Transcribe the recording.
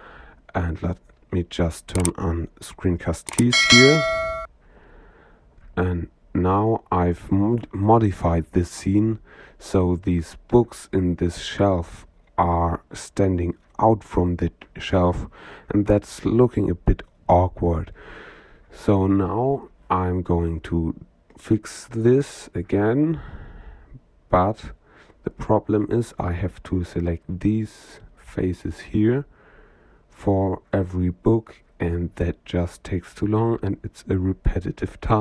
And let me just turn on screencast keys here. And now I've modified this scene so these books in this shelf are standing out from the shelf, and that's looking a bit awkward. So now I'm going to fix this again, but the problem is I have to select these faces here for every book, and that just takes too long and it's a repetitive task.